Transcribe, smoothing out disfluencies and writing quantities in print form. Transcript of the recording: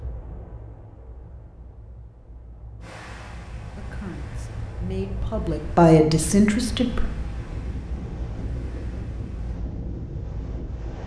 Occurrence made public by a disinterested